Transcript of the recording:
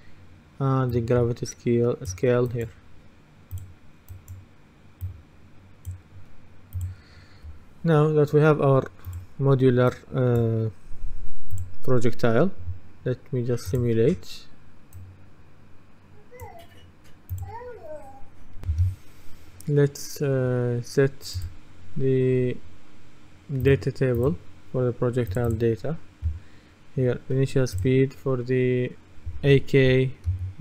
The gravity scale here. Now that we have our modular projectile, let me just simulate. Let's set the data table for the projectile data. Here, initial speed for the AK